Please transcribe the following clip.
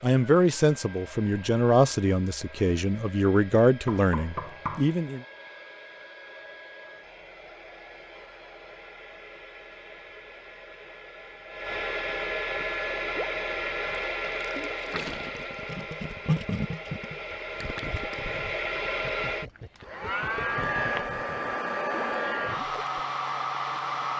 I am very sensible from your generosity on this occasion of your regard to learning, even in